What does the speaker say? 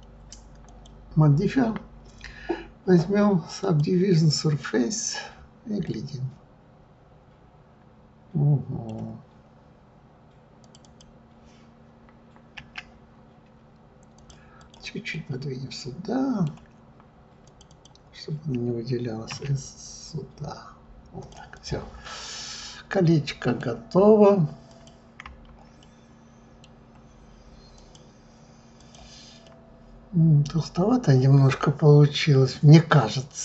Modifier. Возьмем Subdivision Surface и глядим. Угу. Чуть-чуть подвинем сюда, чтобы она не выделялась сюда. Вот так, все. Колечко готово. Толстовато немножко получилось, мне кажется.